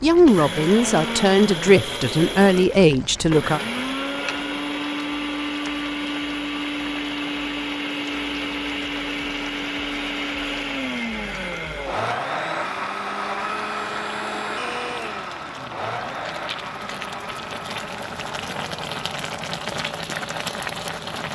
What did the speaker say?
Young robins are turned adrift at an early age to look up.